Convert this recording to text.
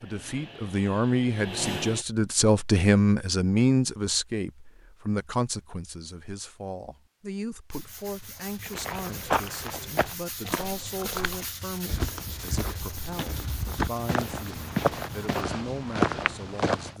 The defeat of the army had suggested itself to him as a means of escape from the consequences of his fall. The youth put forth anxious arms to assist him, but the tall soldier went firmly, as if propelled by a fine feeling that it was no matter so long as